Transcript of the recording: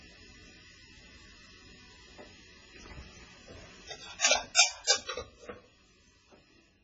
(no speech)